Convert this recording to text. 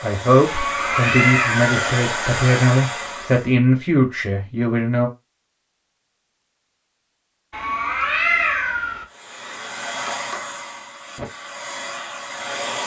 I hope, continued the magistrate paternally, that in future you will know.